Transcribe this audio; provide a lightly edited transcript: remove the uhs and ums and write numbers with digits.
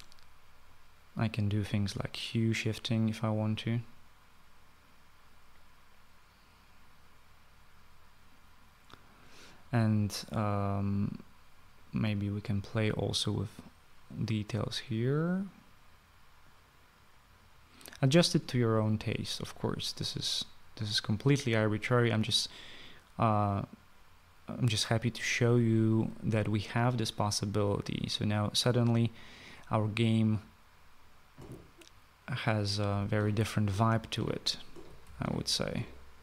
I can do things like hue shifting if I want to. And maybe we can play also with details here. Adjust it to your own taste, of course. This is completely arbitrary. I'm just happy to show you that we have this possibility. So now suddenly our game has a very different vibe to it, I would say.